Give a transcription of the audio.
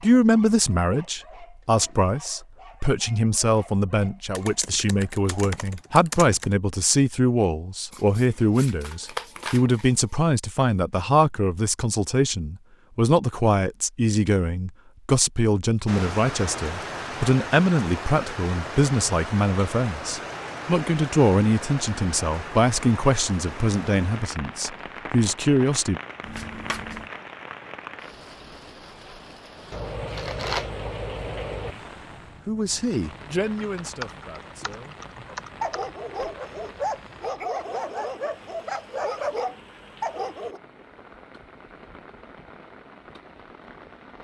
"Do you remember this marriage?" asked Bryce, perching himself on the bench at which the shoemaker was working. Had Bryce been able to see through walls or hear through windows, he would have been surprised to find that the Harker of this consultation was not the quiet, easygoing, gossipy old gentleman of Wrychester, but an eminently practical and businesslike man of affairs. Not going to draw any attention to himself by asking questions of present-day inhabitants, whose curiosity Who was he? Genuine stuff, that, sir.